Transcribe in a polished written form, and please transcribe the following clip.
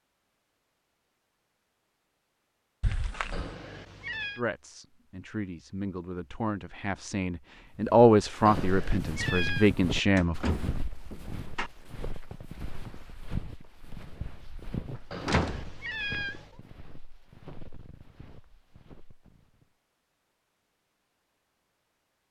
Threats, entreaties mingled with a torrent of half-sane and always frothy repentance for his vacant sham of